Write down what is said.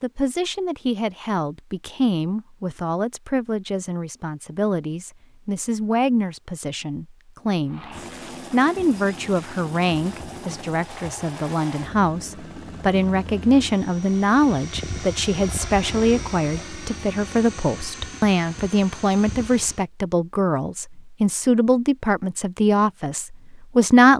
The position that he had held became, with all its privileges and responsibilities, Mrs. Wagner's position, claimed, not in virtue of her rank as directress of the London house, but in recognition of the knowledge that she had specially acquired to fit her for the post. Plan for the employment of respectable girls in suitable departments of the office was not